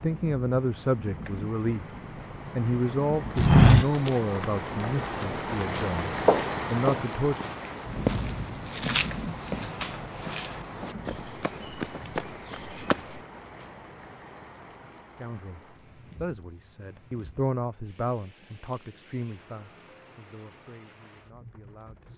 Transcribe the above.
Thinking of another subject was a relief, and he resolved to think no more about the mischief he had done, and not to torture scoundrel. That is what he said. He was thrown off his balance and talked extremely fast, as though afraid he would not be allowed to